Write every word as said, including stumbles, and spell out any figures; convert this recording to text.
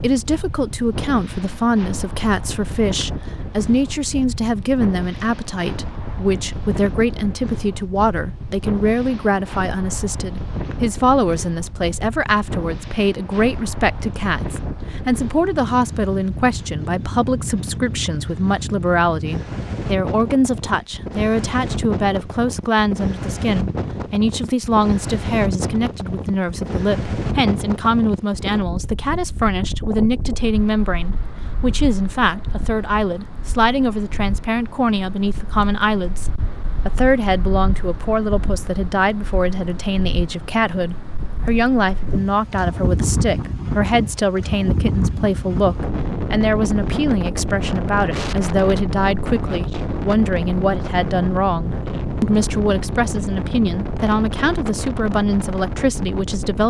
It is difficult to account for the fondness of cats for fish, as nature seems to have given them an appetite, which, with their great antipathy to water, they can rarely gratify unassisted. His followers in this place ever afterwards paid a great respect to cats, and supported the hospital in question by public subscriptions with much liberality. They are organs of touch. They are attached to a bed of close glands under the skin, and each of these long and stiff hairs is connected with the nerves of the lip. Hence, in common with most animals, the cat is furnished with a nictitating membrane, which is, in fact, a third eyelid, sliding over the transparent cornea beneath the common eyelids. A third head belonged to a poor little puss that had died before it had attained the age of cathood. Her young life had been knocked out of her with a stick. Her head still retained the kitten's playful look, and there was an appealing expression about it, as though it had died quickly, wondering in what it had done wrong. Mister Wood expresses an opinion that on account of the superabundance of electricity which is developed